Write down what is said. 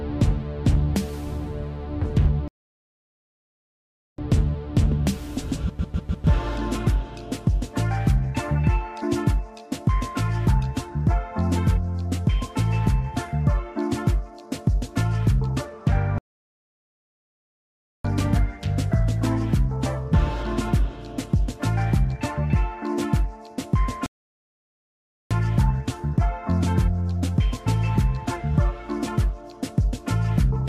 (no speech)